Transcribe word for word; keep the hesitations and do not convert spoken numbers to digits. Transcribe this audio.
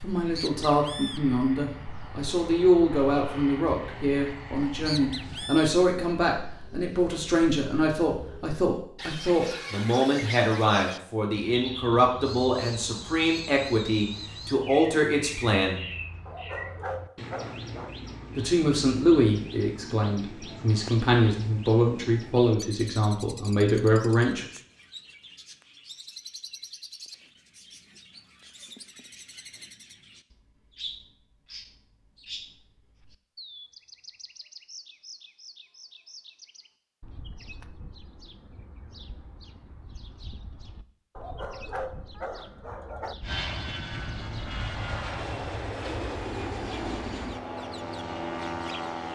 My little tart from yonder, I saw the yawl go out from the rock here on a journey, and I saw it come back, and it brought a stranger, and I thought, I thought, I thought... The moment had arrived for the incorruptible and supreme equity to alter its plan. The tomb of Saint Louis, he exclaimed, and his companions involuntarily followed his example and made a reverential.